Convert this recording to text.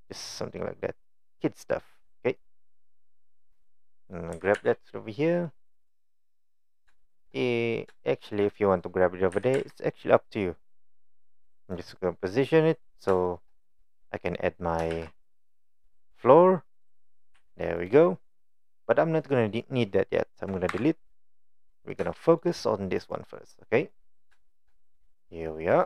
just something like that, kid stuff. Okay, grab that over here. Actually, if you want to grab it over there, it's actually up to you. I'm just gonna position it so I can add my floor. There we go. But I'm not gonna need that yet. I'm gonna delete. We're gonna focus on this one first. Okay, here we are.